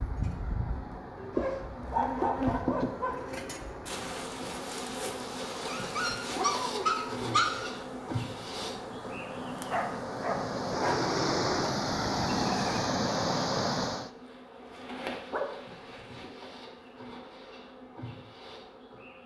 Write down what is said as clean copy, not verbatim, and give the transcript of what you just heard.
(no speech)